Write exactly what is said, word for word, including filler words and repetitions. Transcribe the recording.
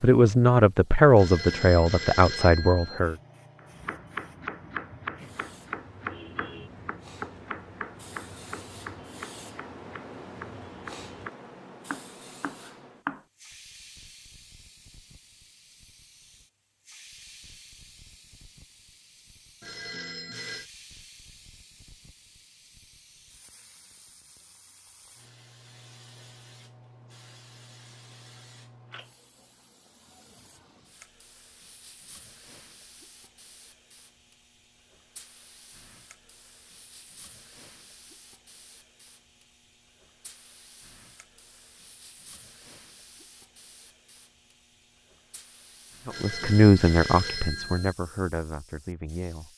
but it was not of the perils of the trail that the outside world heard. Countless canoes and their occupants were never heard of after leaving Yale.